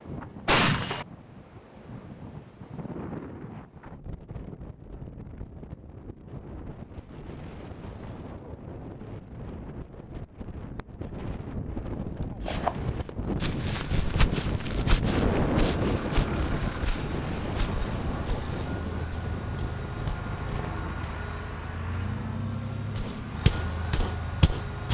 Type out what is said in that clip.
(no speech)